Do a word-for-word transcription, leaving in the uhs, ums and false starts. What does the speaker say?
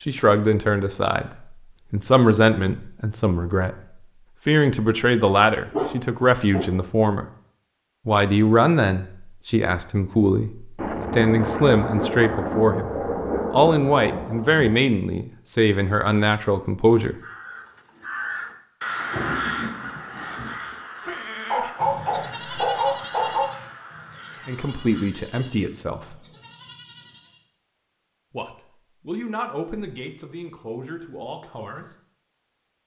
She shrugged and turned aside, in some resentment and some regret. Fearing to betray the latter, she took refuge in the former. "Why do you run, then?" she asked him coolly, standing slim and straight before him, all in white and very maidenly, save in her unnatural composure. And completely to empty itself. "What? Will you not open the gates of the enclosure to all comers?"